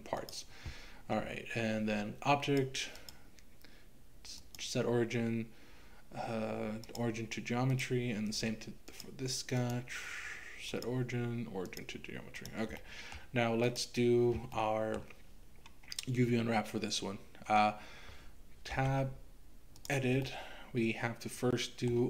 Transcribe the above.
parts. All right, and then object, set origin, origin to geometry, and the same for this guy, set origin to geometry. Okay, now let's do our UV unwrap for this one. Tab, edit, we have to first do